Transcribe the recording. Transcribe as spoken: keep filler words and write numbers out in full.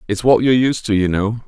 It's what you're used to, you know.